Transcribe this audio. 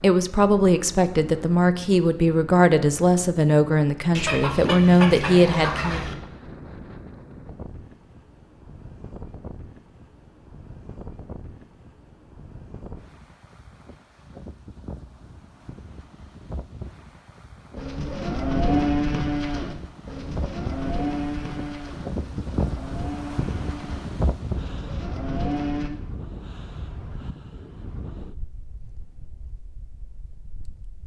It was probably expected that the Marquis would be regarded as less of an ogre in the country if it were known that he had